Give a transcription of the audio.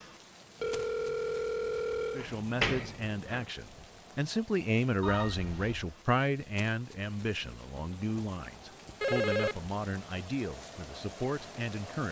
Official methods and action, and simply aim at arousing racial pride and ambition along new lines, holding up a modern ideal for the support and encouragement